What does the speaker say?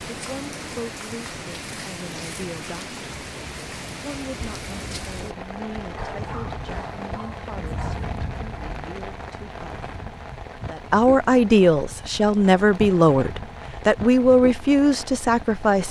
If one spoke loosely as an ideal doctor, one would not necessarily mean a typhoid Jackman and Potter suit from ideal to health. That our ideals shall never be lowered, that we will refuse to sacrifice